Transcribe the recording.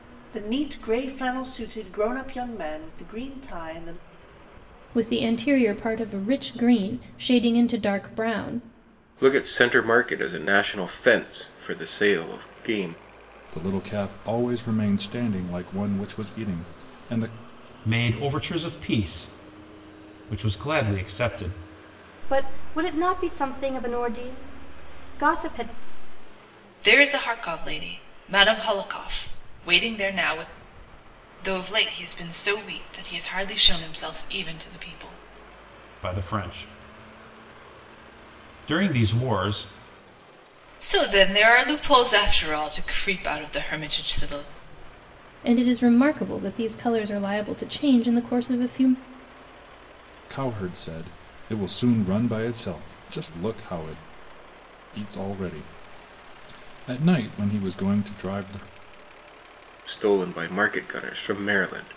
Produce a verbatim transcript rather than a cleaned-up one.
The neat grey flannel-suited grown-up young man with the green tie and the with the anterior part of a rich green shading into dark brown. Look at Center Market as a national fence for the sale of game. The little calf always remained standing like one which was eating, and the made overtures of peace, which was gladly accepted. But would it not be something of an ordeal? Gossip had... There is the Harkov lady, Madame Holikov, waiting there now with... though of late he has been so weak that he has hardly shown himself even to the people. By the French. During these wars... So then there are loopholes after all to creep out of the hermitage citadel. And it is remarkable that these colors are liable to change in the course of a few... Cowherd said, "It will soon run by itself. Just look how it eats already." At night, when he was going to drive the... Stolen by market gunners from Maryland.